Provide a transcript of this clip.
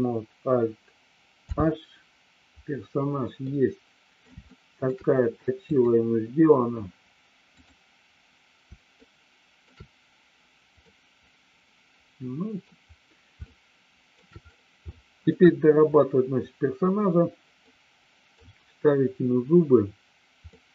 Вот, Alt-H персонаж есть. Такая точила ему сделана. Ну, теперь дорабатывать, значит, персонажа, ставить ему зубы.